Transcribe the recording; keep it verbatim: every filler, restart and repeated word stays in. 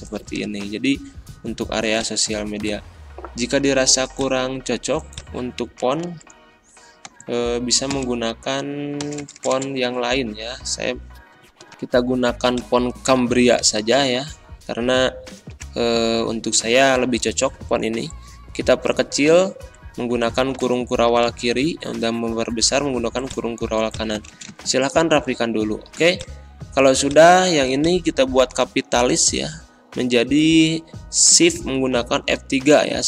seperti ini. Jadi untuk area sosial media, jika dirasa kurang cocok untuk font, e, bisa menggunakan font yang lain ya. Saya kita gunakan font Cambria saja ya, karena e, untuk saya lebih cocok font ini. Kita perkecil menggunakan kurung kurawal kiri dan memperbesar menggunakan kurung kurawal kanan. Silahkan rapikan dulu. Oke, kalau sudah, yang ini kita buat kapitalis ya, menjadi shift menggunakan F tiga ya.